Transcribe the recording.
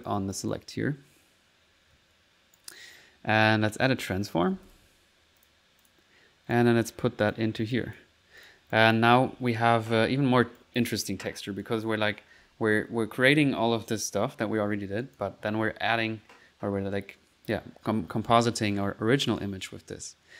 on the select here. And let's add a transform. And then let's put that into here. And now we have even more interesting texture, because we're creating all of this stuff that we already did, but then we're adding, or we're compositing our original image with this.